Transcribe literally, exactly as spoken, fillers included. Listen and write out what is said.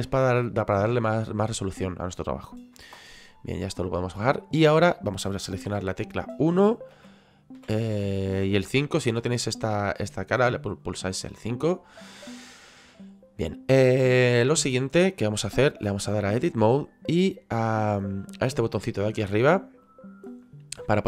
es para, dar, para darle más, más resolución a nuestro trabajo. Bien, ya esto lo podemos bajar. Y ahora vamos a seleccionar la tecla uno eh, y el cinco. Si no tenéis esta, esta cara, le pulsáis el cinco. Bien, eh, lo siguiente que vamos a hacer, le vamos a dar a Edit Mode y a, a este botoncito de aquí arriba para